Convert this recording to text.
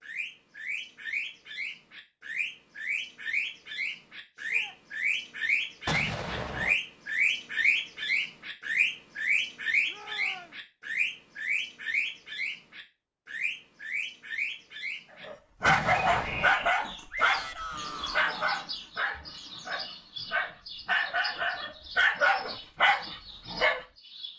(no speech)